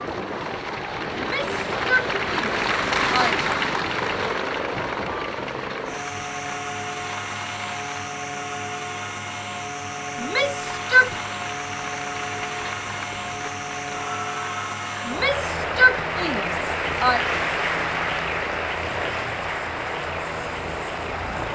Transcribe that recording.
(no speech)